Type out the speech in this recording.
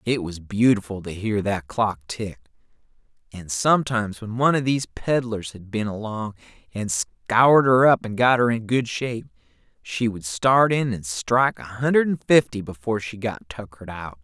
It was beautiful to hear that clock tick. And sometimes when one of these peddlers had been along and scoured her up and got her in good shape, she would start in and strike 150 before she got tuckered out.